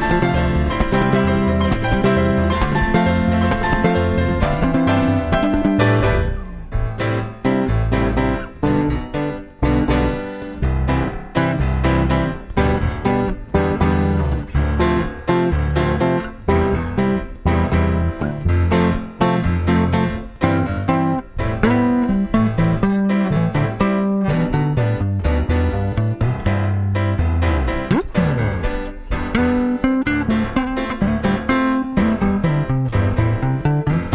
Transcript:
(no speech)